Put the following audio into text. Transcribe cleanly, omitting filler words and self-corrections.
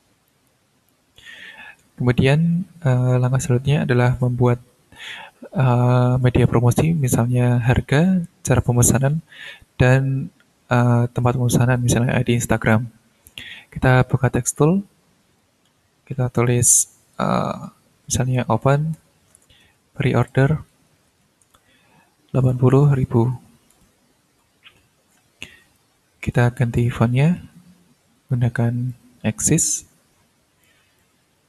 Kemudian, langkah selanjutnya adalah membuat media promosi, misalnya harga, cara pemesanan, dan tempat pemesanan, misalnya di Instagram. Kita buka tekstul, kita tulis misalnya open, pre-order, 80.000. Kita ganti fontnya, gunakan Axis.